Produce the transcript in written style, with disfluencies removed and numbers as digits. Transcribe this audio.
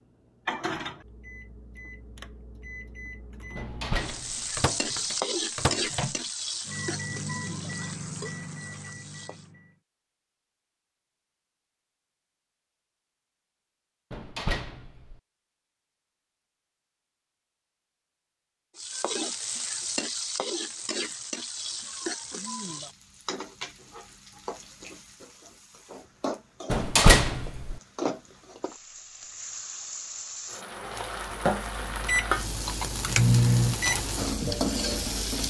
(no speech)